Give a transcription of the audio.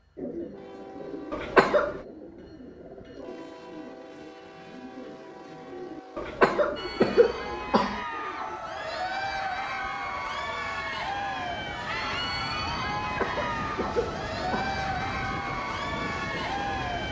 (no speech)